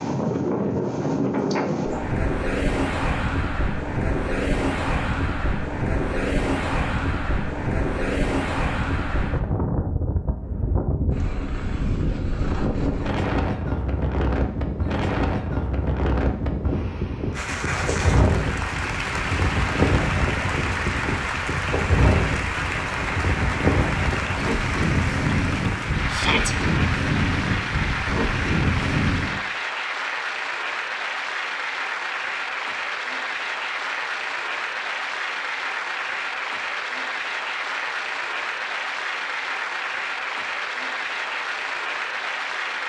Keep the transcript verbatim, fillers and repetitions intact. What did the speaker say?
(no speech)